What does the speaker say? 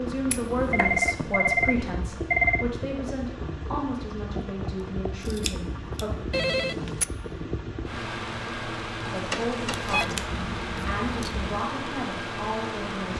presumes the worthiness or its pretense, which they resent almost as much as they do the intrusion of the cold of poverty, and is the rotten head of all organized